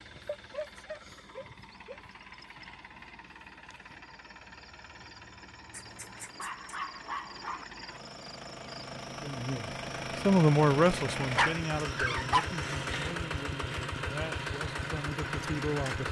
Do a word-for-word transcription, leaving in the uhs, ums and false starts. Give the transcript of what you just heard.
Some of the more restless ones getting out of bed and looking from the look at the fetal opposite.